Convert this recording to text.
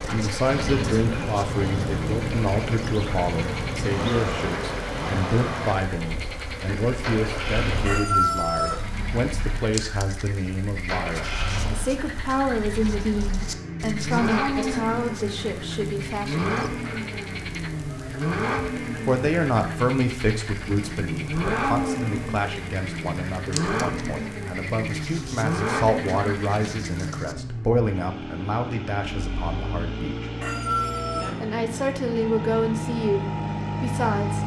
And besides the drink offerings, they built an altar to Apollo, savior of ships, and burnt 5 in it. And Orpheus dedicated his lyre, whence the place has the name of Lyra. The sacred power was in the beam, and from it the prow of the ship should be fashioned. For they are not firmly fixed with roots beneath, but constantly clash against one another at one point, and above a huge mass of salt water rises in a crest, boiling up and loudly dashes upon the hard beach. And I certainly will go and see you. Besides,